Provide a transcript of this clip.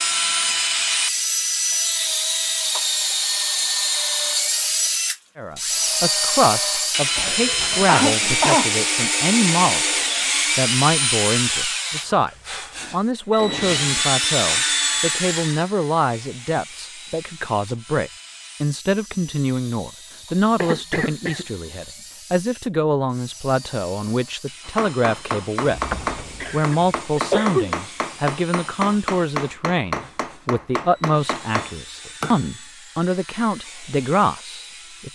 A crust of caked gravel protected it from any mollusks that might bore into it. Besides, on this well-chosen plateau, the cable never lies at depths that could cause a break. Instead of continuing north, the Nautilus took an easterly heading, as if to go along this plateau on which the telegraph cable rests, where multiple soundings have given the contours of the terrain with the utmost accuracy. Under the Count de Grasse,